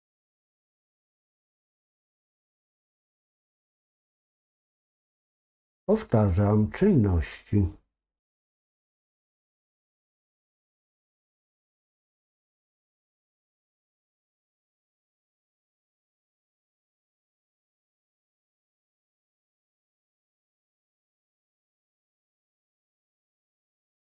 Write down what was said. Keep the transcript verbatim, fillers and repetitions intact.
Powtarzam czynności.